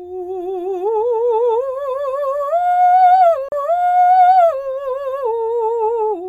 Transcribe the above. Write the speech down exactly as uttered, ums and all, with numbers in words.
(no speech)